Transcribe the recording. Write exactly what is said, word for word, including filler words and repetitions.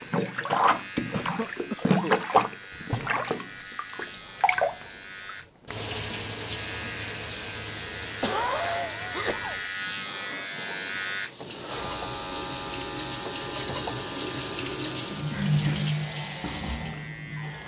(no speech)